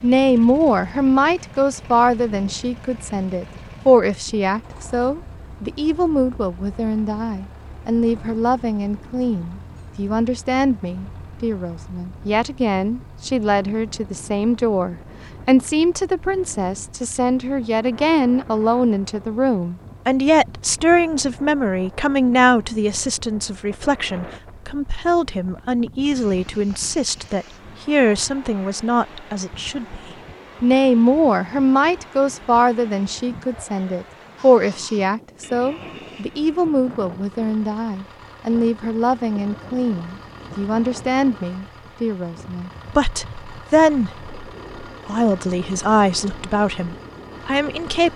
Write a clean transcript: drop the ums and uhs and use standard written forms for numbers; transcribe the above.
Nay, more, her might goes farther than she could send it. For if she act so, the evil mood will wither and die, and leave her loving and clean. Do you understand me, dear Rosamond? Yet again she led her to the same door, and seemed to the princess to send her yet again alone into the room. And yet stirrings of memory, coming now to the assistance of reflection, compelled him uneasily to insist that here something was not as it should be. Nay, more, her might goes farther than she could send it. For if she act so, the evil mood will wither and die, and leave her loving and clean. Do you understand me, dear Rosamond? But then, wildly his eyes looked about him, I am incapable